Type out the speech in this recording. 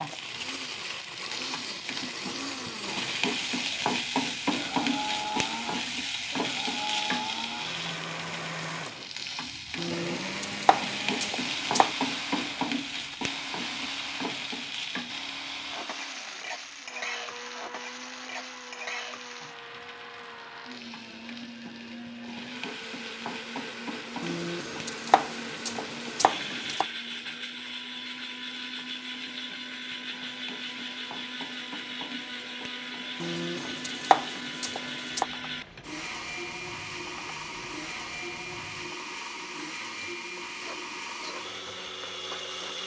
(no speech)